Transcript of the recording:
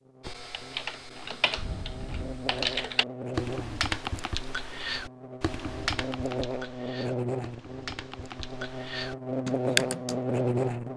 (no speech)